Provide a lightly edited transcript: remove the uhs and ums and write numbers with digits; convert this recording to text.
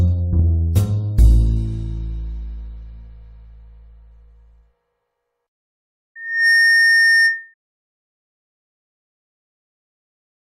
(no speech)